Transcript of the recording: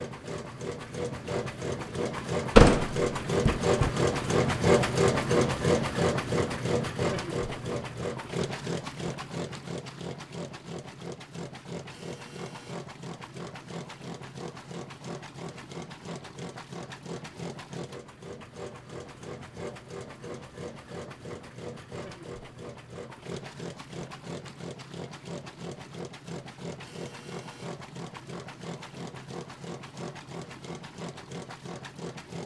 (no speech)